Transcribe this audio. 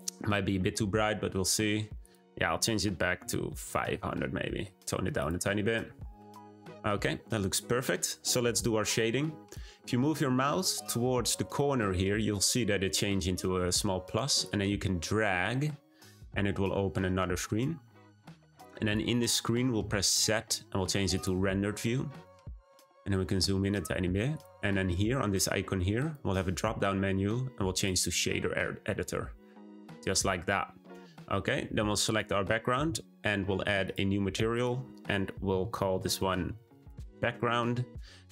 Might be a bit too bright, but we'll see. Yeah, I'll change it back to 500 maybe. Tone it down a tiny bit. Okay, that looks perfect. So let's do our shading. If you move your mouse towards the corner here, you'll see that it changed into a small plus, and then you can drag and it will open another screen. And then in this screen, we'll press Z and we'll change it to rendered view. And then we can zoom in a tiny bit. And then here on this icon here, we'll have a drop-down menu and we'll change to shader editor. Just like that. Okay, then we'll select our background and we'll add a new material and we'll call this one background.